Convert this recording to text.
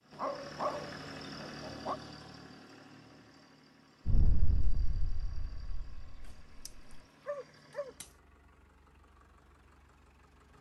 (no speech)